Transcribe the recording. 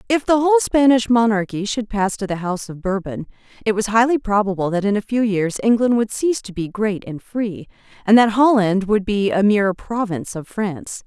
If the whole Spanish monarchy should pass to the House of Bourbon, it was highly probable that in a few years England would cease to be great and free, and that Holland would be a mere province of France.